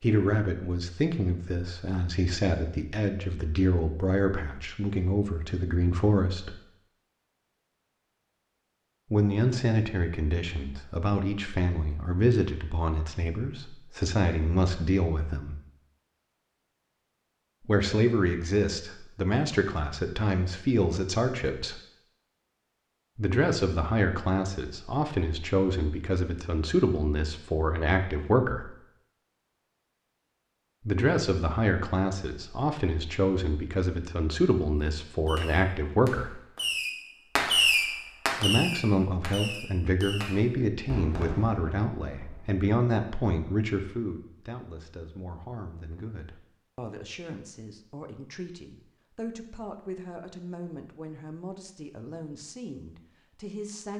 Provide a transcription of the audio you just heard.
Peter Rabbit was thinking of this as he sat at the edge of the dear old briar patch looking over to the Green Forest. When the unsanitary conditions about each family are visited upon its neighbors, society must deal with them. Where slavery exists, the master class at times feels its hardships. The dress of the higher classes often is chosen because of its unsuitableness for an active worker. The dress of the higher classes often is chosen because of its unsuitableness for an active worker. The maximum of health and vigor may be attained with moderate outlay, and beyond that point, richer food doubtless does more harm than good. Father assurances or entreaty, though to part with her at a moment when her modesty alone seemed, to his